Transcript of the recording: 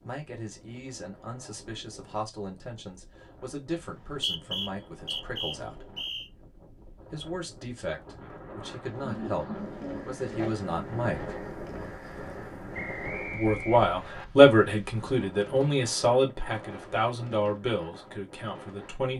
Mike at his ease and unsuspicious of hostile intentions was a different person from Mike with his prickles out. His worst defect, which he could not help, was that he was not Mike. Worthwhile, Leverett had concluded that only a solid packet of $1,000 bills could account for the $20,000